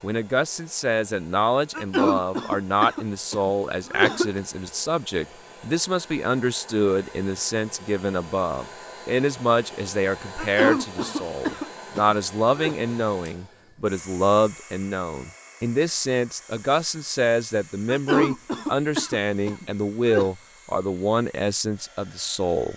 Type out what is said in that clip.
When Augustine says that knowledge and love are not in the soul as accidents in the subject, this must be understood in the sense given above, inasmuch as they are compared to the soul, not as loving and knowing, but as loved and known. In this sense, Augustine says that the memory, understanding, and the will are the one essence of the soul.